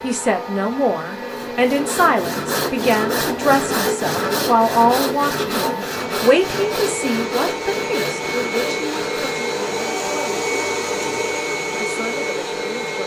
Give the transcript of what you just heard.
He said no more, and in silence began to dress himself, while all watched him, waiting to see what the haste with which he